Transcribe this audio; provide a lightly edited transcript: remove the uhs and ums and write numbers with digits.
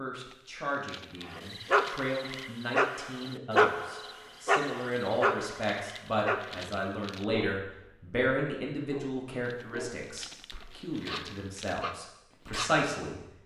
First charging demon trailed 19 others, similar in all respects, but, as I learned later, bearing individual characteristics peculiar to themselves, precisely